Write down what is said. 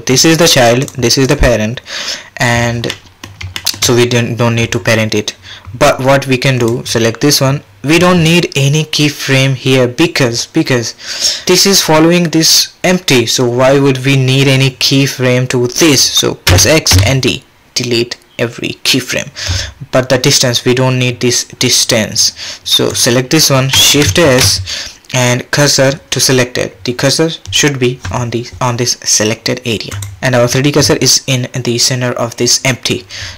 this is the child, this is the parent, and so we don't need to parent it. But what we can do, select this one. We don't need any keyframe here because this is following this empty, so why would we need any keyframe to this? So press X and D, delete every keyframe. But the distance, we don't need this distance, so select this one, Shift S and cursor to selected. The cursor should be on this selected area, and our 3D cursor is in the center of this empty.